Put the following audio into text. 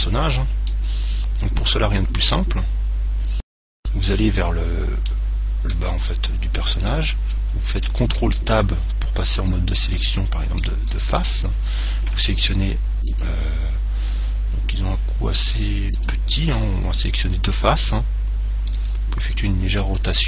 personnage. Donc pour cela, rien de plus simple. Vous allez vers le bas en fait du personnage. Vous faites CTRL Tab pour passer en mode de sélection, par exemple de face. Vous sélectionnez, donc ils ont un coup assez petit, hein, on va sélectionner de face. Hein. Vous pouvez effectuer une légère rotation.